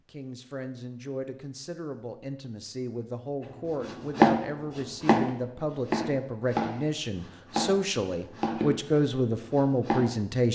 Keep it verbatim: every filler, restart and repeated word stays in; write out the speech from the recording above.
king's friends enjoyed a considerable intimacy with the whole court without ever receiving the public stamp of recognition socially, which goes with a formal presentation.